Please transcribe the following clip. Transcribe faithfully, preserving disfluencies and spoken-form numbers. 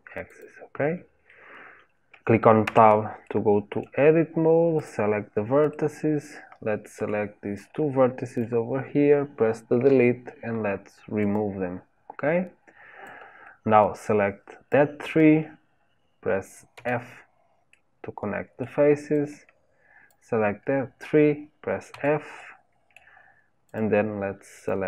axis. Okay, click on tab to go to edit mode, select the vertices. Let's select these two vertices over here, press the delete, and let's remove them. Okay, now select that tree, press F to connect the faces, select that tree, press F, and then let's select